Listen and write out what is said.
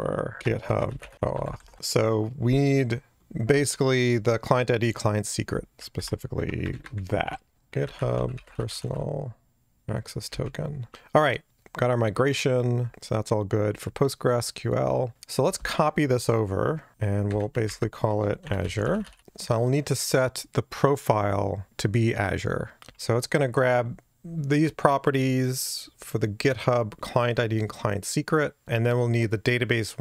for GitHub OAuth. So we need basically the client ID, client secret, specifically that. GitHub personal access token. All right, got our migration. So that's all good for PostgreSQL. So let's copy this over and we'll basically call it Azure. So I'll need to set the profile to be Azure. So it's going to grab these properties for the GitHub client ID and client secret, and then we'll need the database